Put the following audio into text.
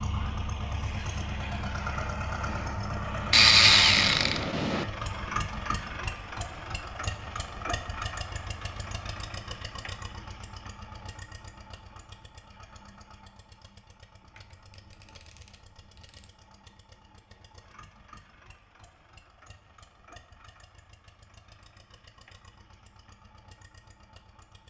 (no speech)